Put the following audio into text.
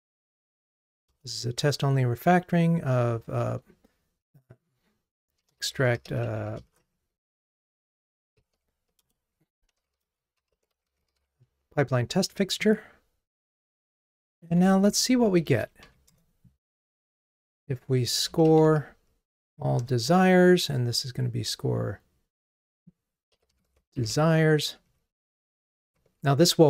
This is a test-only refactoring of extract pipeline test fixture. And now let's see what we get. If we score all desires, and this is going to be score desires. Now this will